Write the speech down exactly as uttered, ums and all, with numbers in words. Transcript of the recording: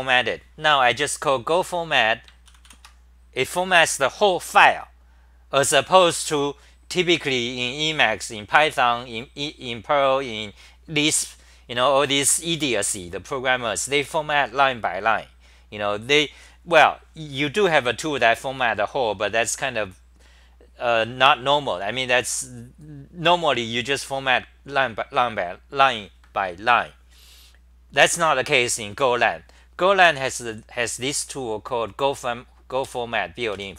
formatted. Now I just call go format. It formats the whole file, as opposed to typically in Emacs, in Python, in in Perl, in Lisp, you know, all these idiocy, the programmers, they format line by line. You know, they well, you do have a tool that format the whole, but that's kind of uh, not normal. I mean, that's normally you just format line by line by line by line. That's not the case in Golang. Golang has has this tool called Go Form, Go Format built in.